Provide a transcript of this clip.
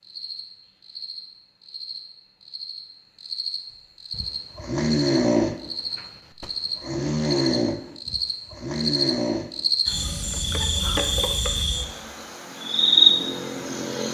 (no speech)